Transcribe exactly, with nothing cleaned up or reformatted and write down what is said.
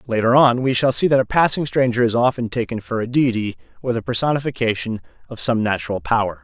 Later on, we shall see that a passing stranger is often taken for a deity or the personification of some natural power.